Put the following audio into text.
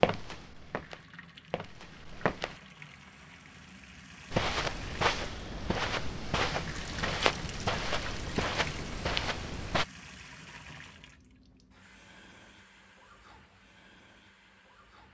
(no speech)